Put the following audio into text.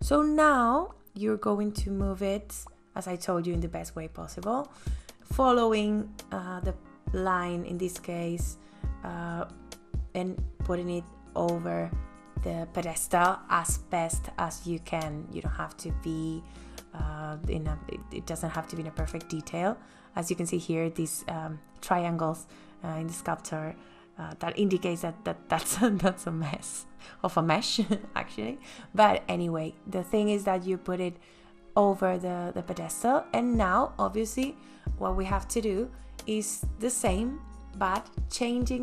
So now you're going to move it, as I told you, in the best way possible, following the line in this case and putting it over the pedestal as best as you can. You don't have to be it doesn't have to be in a perfect detail. As you can see here, these triangles in the sculpture that indicates that's a mess of a mesh actually. But anyway, the thing is that you put it over the pedestal, and now obviously what we have to do is the same but changing